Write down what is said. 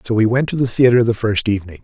So we went to the theater the first evening.